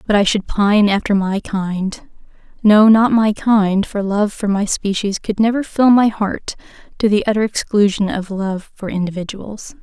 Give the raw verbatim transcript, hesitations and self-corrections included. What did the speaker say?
but I should pine after my kind. No, not my kind, for love for my species could never fill my heart to the utter exclusion of love for individuals.